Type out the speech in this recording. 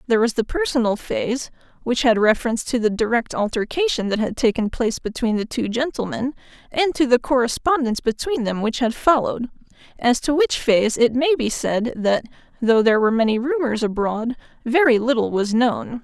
There was the personal phase, which had reference to the direct altercation that had taken place between the two gentlemen, and to the correspondence between them which had followed. As to which phase it may be said that, though there were many rumors abroad, very little was known.